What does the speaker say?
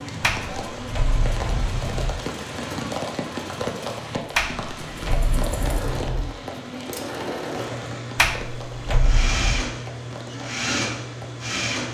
(no speech)